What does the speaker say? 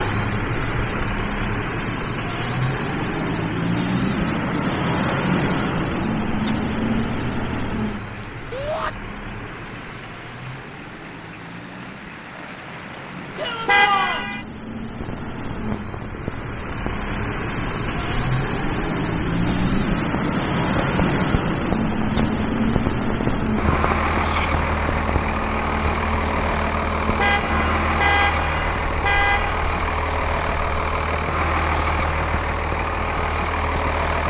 (no speech)